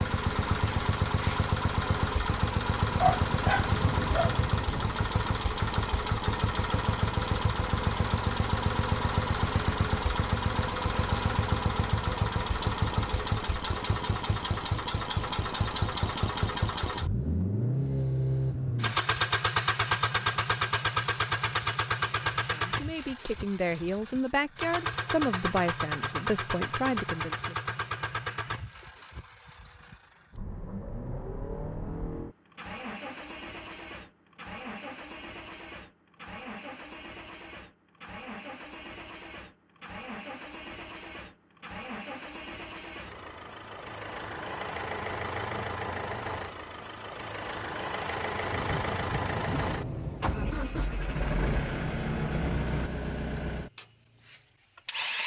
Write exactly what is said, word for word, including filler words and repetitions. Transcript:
Kicking their heels in the backyard. Some of the bystanders at this point tried to convince me.